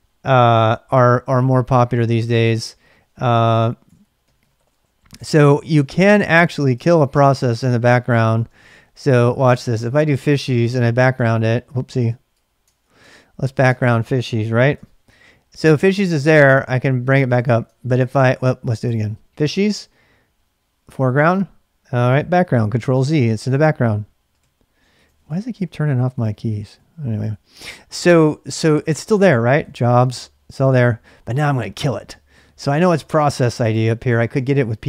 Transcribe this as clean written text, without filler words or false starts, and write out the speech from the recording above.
are more popular these days. So you can actually kill a process in the background. So watch this. If I do fishies and I background it, whoopsie. Let's background fishies, right? So fishies is there. I can bring it back up. But if I, well, let's do it again. Fishies, foreground. All right, background, Control Z. It's in the background. Why does it keep turning off my keys? Anyway, so it's still there, right? Jobs, it's all there. But now I'm going to kill it. So I know it's process ID up here. I could get it with